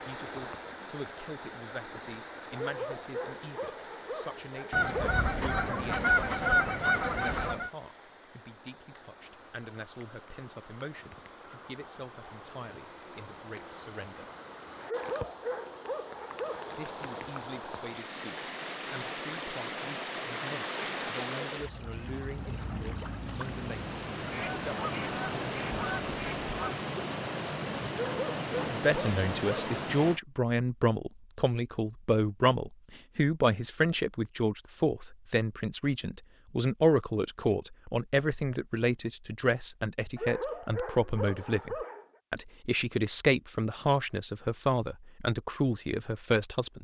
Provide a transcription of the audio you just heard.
beautiful, full of Celtic vivacity, imaginative and eager. Such a nature as hers would, in the end, be stirred, unless her heart could be deeply touched, and unless all her pent-up emotion could give itself up entirely in the great surrender. This he was easily persuaded to do, and the 3 passed weeks and months of a languorous and alluring intercourse among the lakes, and Sibella was his. Better known to us is George Bryan Brummell, commonly called Beau Brummell, who, by his friendship with George IV, then Prince Regent, was an oracle at court on everything that related to dress and etiquette and the proper mode of living. And if she could escape from the harshness of her father and the cruelty of her first husband,